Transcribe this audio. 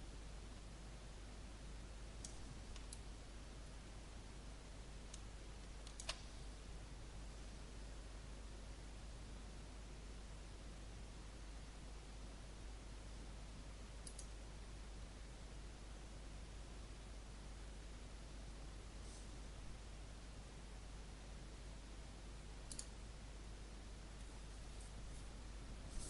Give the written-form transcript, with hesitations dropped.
(no speech)